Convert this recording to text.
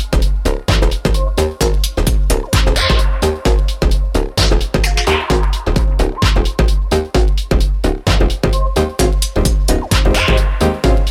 (no speech)